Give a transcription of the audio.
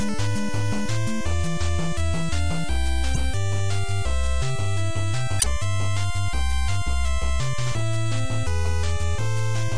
(no speech)